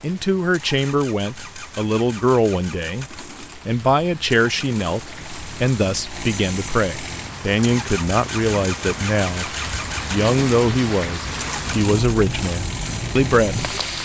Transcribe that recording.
Into her chamber went a little girl one day, and by a chair she knelt, and thus began to pray. Banyan could not realize that now, young though he was a rich man. Bread.